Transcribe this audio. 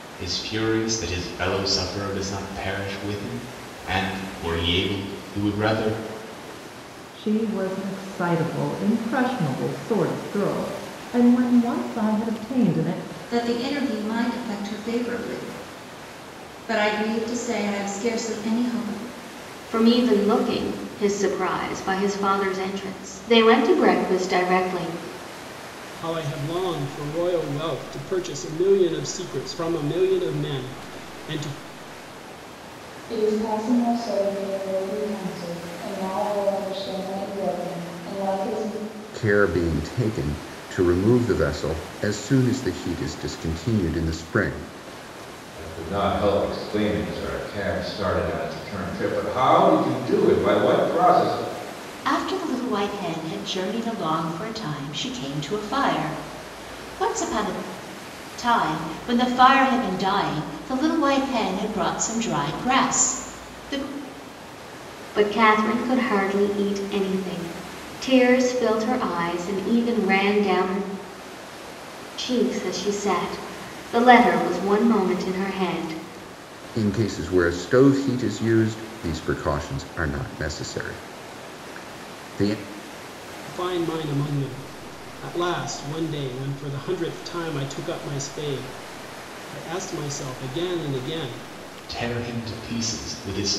is furious that his fellow sufferer does not perish with him, and, were he able, he would rather... She was an excitable, impressionable sort of girl, and when once I had obtained an that the interview might affect her favorably. But I grieve to say I have scarcely any hope of it. From even looking his surprise by his father's entrance, they went to breakfast directly. How I have longed for royal wealth to purchase 1,000,000 of secrets from 1,000,000 of men, and to... It is passing my soul to your worthy counsel, and now I will understand that you love him, and like his... Care being taken to remove the vessel as soon as the heat is discontinued in the spring. I could not help exclaiming as our cab started on its return trip, but how did you do it? By what process? After the little white hen had journeyed along for a time, she came to a fire. Once upon a time, when the fire had been dying, the little white hen had brought some dried grass. But Catherine could hardly eat anything. Tears filled her eyes and even ran down her cheeks as she sat. The letter was one moment in her hand. In cases where a stove heat is used, these precautions are not necessary. Fine mine among them. At last, one day, when for the 100th time I took up my spade, I asked myself again and again, tear him to pieces with his